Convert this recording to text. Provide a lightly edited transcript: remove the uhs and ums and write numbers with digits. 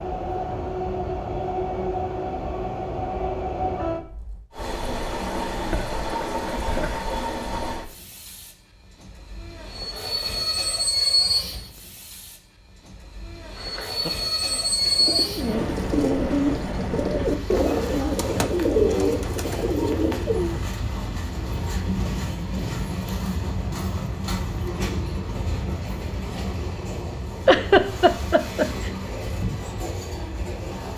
(no speech)